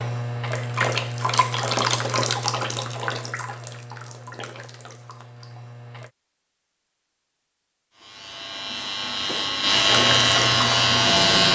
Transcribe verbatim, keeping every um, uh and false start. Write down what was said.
(no speech)